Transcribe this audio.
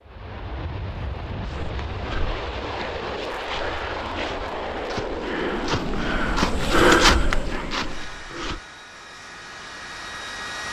(no speech)